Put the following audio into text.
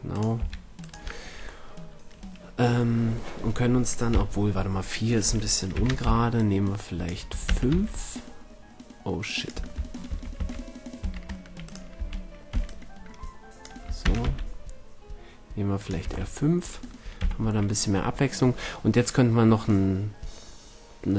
Genau. Und können uns dann, obwohl, warte mal, 4 ist ein bisschen ungerade, nehmen wir vielleicht 5. Oh shit. So. Nehmen wir vielleicht eher 5. Haben wir da ein bisschen mehr Abwechslung. Und jetzt könnte man noch eine